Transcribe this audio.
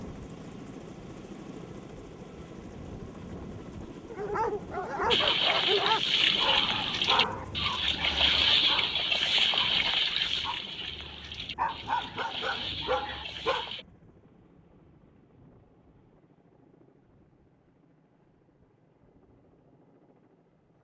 (no speech)